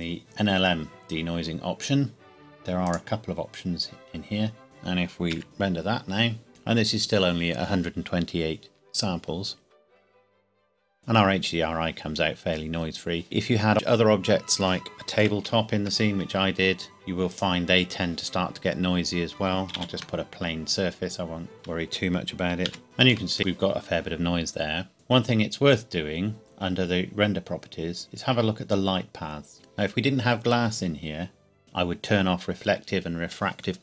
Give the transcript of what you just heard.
the NLM denoising option. There are a couple of options in here, and if we render that now, and this is still only 128 samples, and our HDRI comes out fairly noise free. If you had other objects like a tabletop in the scene, which I did, you will find they tend to start to get noisy as well. I'll just put a plain surface, I won't worry too much about it. And you can see we've got a fair bit of noise there. One thing it's worth doing under the render properties is have a look at the light paths. Now if we didn't have glass in here, I would turn off reflective and refractive